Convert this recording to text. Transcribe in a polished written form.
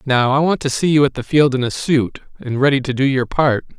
Now I want to see you at the field in a suit and ready to do your part.